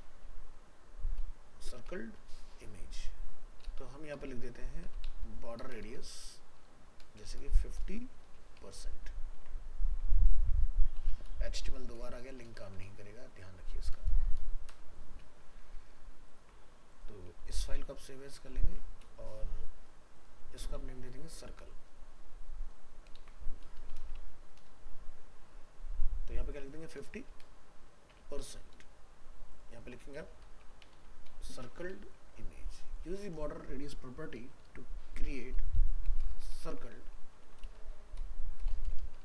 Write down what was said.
Circled image. तो हम यहाँ पर लिख देते हैं बॉर्डर रेडियस जैसे कि 50%। HTML 2 बार आ गया, लिंक काम नहीं करेगा, ध्यान रखिए इसका। तो इस फाइल को आप सेव एज कर लेंगे और इसको आप नेम दे देंगे सर्कल। तो यहाँ पे क्या लिख देंगे 50%। यहाँ पे लिखेंगे आप circled image. Use the border radius property to create circled